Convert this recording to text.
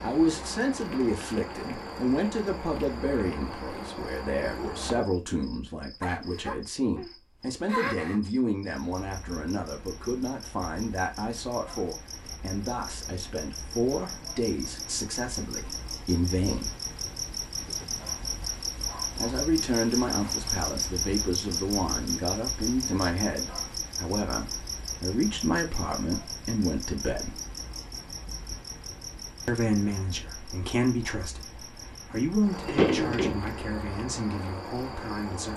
I was sensibly afflicted and went to the public burying place where there were several tombs like that which I had seen. I spent the day in viewing them one after another, but could not find that I sought for, and thus I spent 4 days successively in vain. As I returned to my uncle's palace, the vapors of the wine got up into my head. However, I reached my apartment and went to bed. Caravan manager, and can be trusted. Are you willing to take charge of my caravans and give you whole time and service?